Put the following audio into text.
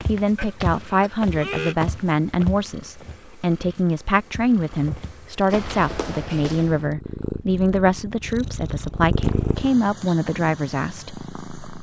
He then picked out 500 of the best men and horses, and taking his pack train with him, started south for the Canadian River, leaving the rest of the troops at the supply camp. Came up, one of the drivers asked.